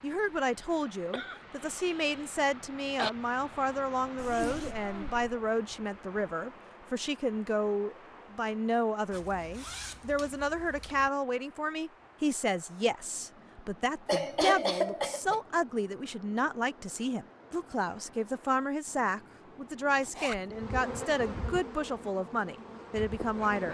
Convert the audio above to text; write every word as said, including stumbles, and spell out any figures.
You heard what I told you, that the Sea Maiden said to me a mile farther along the road, and by the road she meant the river, for she can go by no other way. There was another herd of cattle waiting for me? He says yes, but that the devil looks so ugly that we should not like to see him. Little Klaus gave the farmer his sack with the dry skin and got instead a good bushelful of money. It had become lighter.